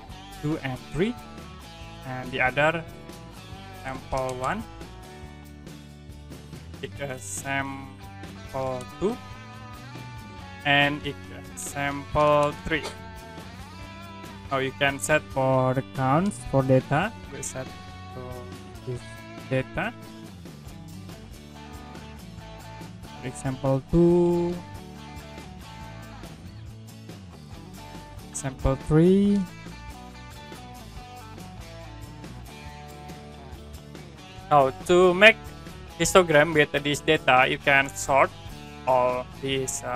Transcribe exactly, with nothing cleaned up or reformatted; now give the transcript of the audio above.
two and three, and the other sample one, equals sample two, and equals sample three. Now you can set for the counts for data. We set to this data. Example two, sample three, now to make histogram with this data, you can sort all these uh,